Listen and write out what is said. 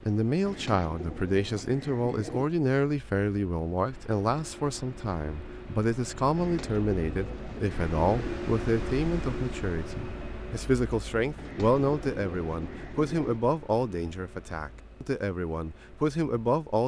In the male child, the predaceous interval is ordinarily fairly well marked and lasts for some time, but it is commonly terminated, if at all, with the attainment of maturity. His physical strength, well known to everyone, put him above all danger of attack.